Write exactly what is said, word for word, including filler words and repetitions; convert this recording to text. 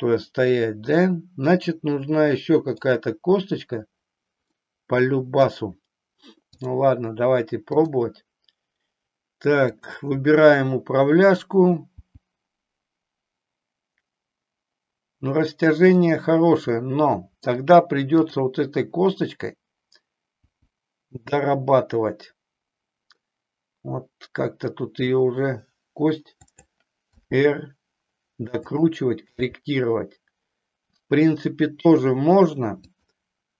простоять, да? Значит, нужна еще какая-то косточка по любасу. Ну ладно, давайте пробовать. Так, выбираем управляшку. Ну, растяжение хорошее, но тогда придется вот этой косточкой дорабатывать. Вот как-то тут ее уже кость R докручивать, корректировать. В принципе, тоже можно.